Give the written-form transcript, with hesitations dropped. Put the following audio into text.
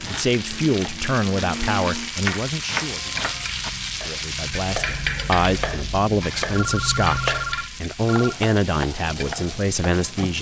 It saved fuel to turn without power, and he wasn't sure by blasting. Eyes and a bottle of expensive scotch, and only anodyne tablets in place of anesthesia.